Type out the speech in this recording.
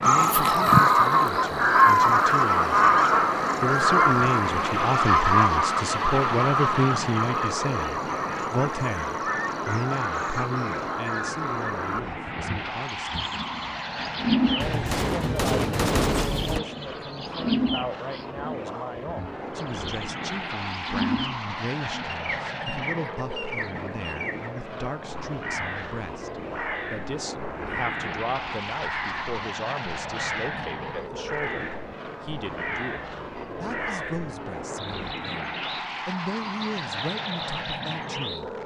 He makes his reference to literature and to materialism. There were certain names which he often pronounced to support whatever things he might be saying. Voltaire, Renan, Paris, and singularly enough, St. Augustine. About right now is my own. She was dressed chiefly in brown and grayish colors, with a little buff here and there, and with dark streaks on her breast. Edison would have to drop the knife before his arm was dislocated at the shoulder. He didn't do it. That is Rosebreast's knife, and there he is, right in the top of that tree.